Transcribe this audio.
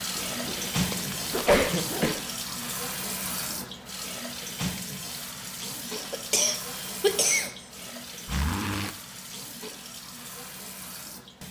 (no speech)